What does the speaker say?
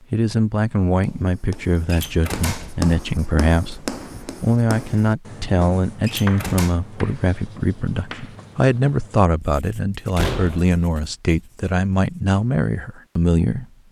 It is in black and white, my picture of that judgment, an etching perhaps. Only I cannot tell an etching from a photographic reproduction. I had never thought about it until I heard Leonora state that I might now marry her. Familiar?